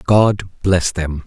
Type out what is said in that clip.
God bless them.